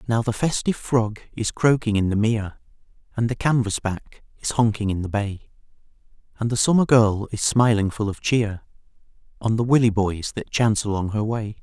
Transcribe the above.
Now the festive frog is croaking in the mere, and the canvasback is honking in the bay, and the summer girl is smiling full of cheer on the willy boys that chance along her way.